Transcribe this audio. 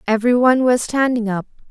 Everyone was standing up.